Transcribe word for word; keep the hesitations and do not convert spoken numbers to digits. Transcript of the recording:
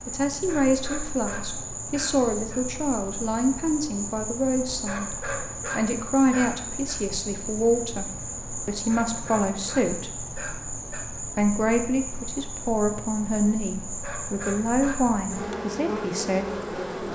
But as he raised her flask, he saw a little child lying panting by the roadside, and it cried out piteously for water, that he must follow suit, and gravely put his paw upon her knee with a low whine, as if he said,